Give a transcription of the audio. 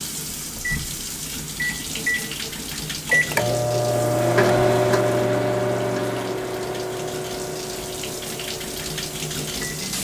(no speech)